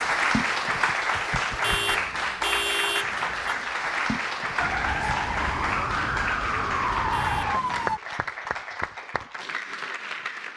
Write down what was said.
(no speech)